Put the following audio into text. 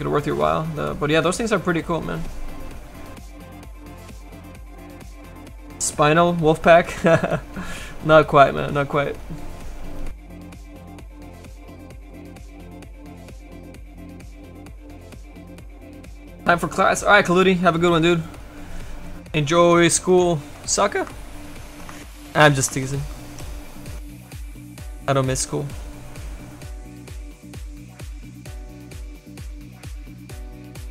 It's worth your while. But yeah, those things are pretty cool, man. Spinal Wolfpack? Not quite, man. Not quite. Time for class. Alright, Kaludi. Have a good one, dude. Enjoy school. Saka? I'm just teasing. I don't miss school.